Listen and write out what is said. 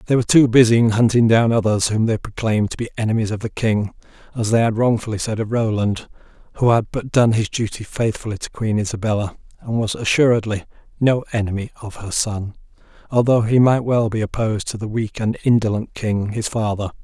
They were too busy in hunting down others whom they proclaimed to be enemies of the king, as they had wrongfully said of Roland, who had but done his duty faithfully to Queen Isabella, and was assuredly no enemy of her son, although he might well be opposed to the weak and indolent king, his father,